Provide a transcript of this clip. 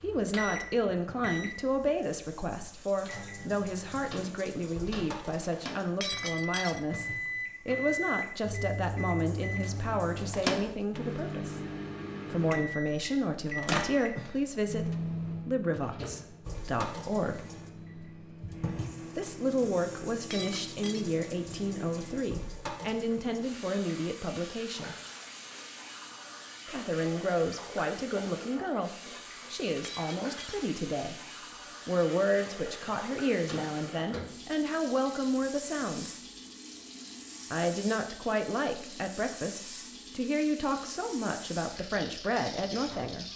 He was not ill-inclined to obey this request, for, though his heart was greatly relieved by such unlooked-for mildness, it was not just at that moment in his power to say anything to the purpose. For more information or to volunteer, please visit LibriVox.org. This little work was finished in the year 1803 and intended for immediate publication. Catherine grows quite a good-looking girl. She is almost pretty today, were words which caught her ears now and then, and how welcome were the sounds. I did not quite like, at breakfast, to hear you talk so much about the French bread at Northanger.